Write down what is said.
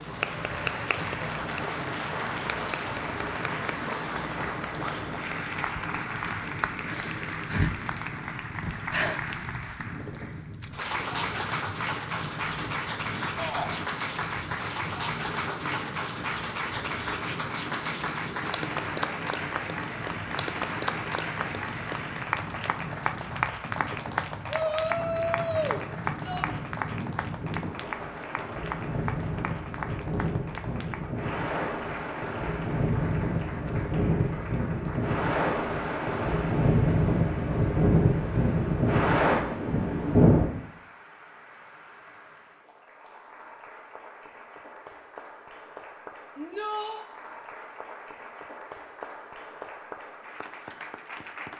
No!